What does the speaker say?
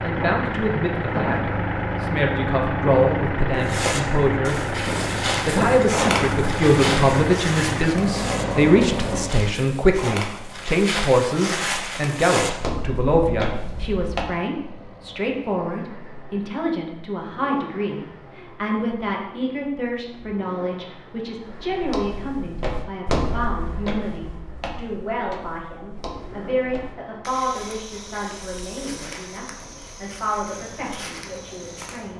I'm bound to admit the fact, Smerdyakov's drawled with pedantic composure, that I have a secret with Fyodor Pavlovich in this business. They reached the station quickly, changed horses, and galloped to Volovya. She was frank, straightforward, intelligent to a high degree, and with that eager thirst for knowledge which is generally accompanied by a profound humility. Do well by him, averring that the father wished his son to remain where he left and follow the profession to which he was trained.